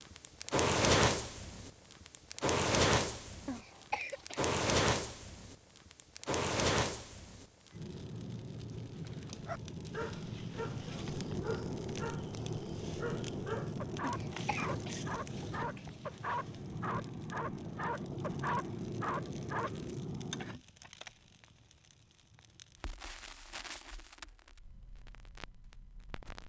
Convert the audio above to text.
(no speech)